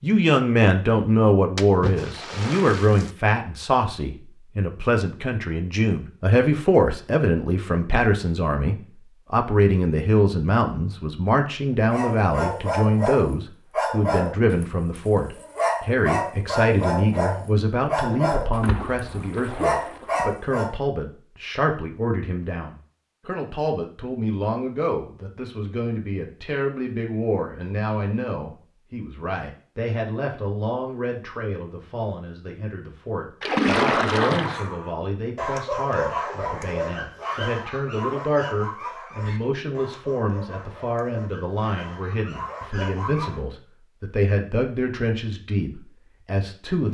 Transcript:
You young men don't know what war is, and you are growing fat and saucy in a pleasant country in June. A heavy force, evidently from Patterson's army, operating in the hills and mountains, was marching down the valley to join those who had been driven from the fort. Harry, excited and eager, was about to leap upon the crest of the earthwork, but Colonel Talbot sharply ordered him down. Colonel Talbot told me long ago that this was going to be a terribly big war, and now I know he was right. They had left a long red trail of the fallen as they entered the fort. After their own single volley, they pressed hard with the bayonet. It had turned a little darker, and the motionless forms at the far end of the line were hidden. For the Invincibles, that they had dug their trenches deep, as two of